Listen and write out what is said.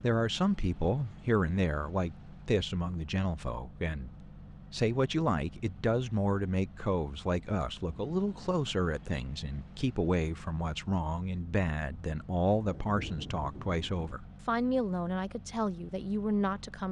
There are some people, here and there, like this among the gentlefolk, and say what you like, it does more to make coves like us look a little closer at things and keep away from what's wrong and bad than all the parsons talk twice over. Find me alone and I could tell you that you were not to come